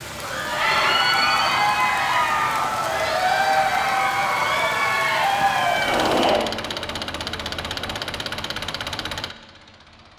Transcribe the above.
(no speech)